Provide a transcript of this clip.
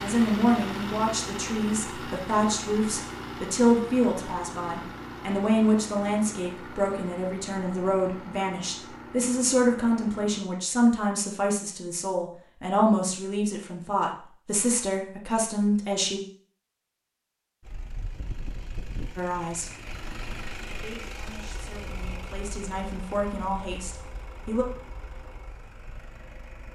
As in the morning he watched the trees, the thatched roofs, the tilled fields pass by, and the way in which the landscape, broken at every turn of the road, vanished. This is a sort of contemplation which sometimes suffices to the soul, and almost relieves it from thought. The sister, accustomed as she her eyes, placed his knife and fork in all haste. He looked